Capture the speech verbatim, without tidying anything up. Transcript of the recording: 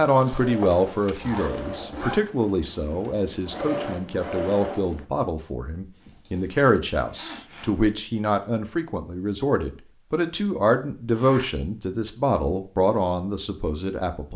on pretty well for a few days, particularly so as his coachman kept a well-filled bottle for him in the carriage-house, to which he not unfrequently resorted. But a too ardent devotion to this bottle brought on the supposed apoplexy.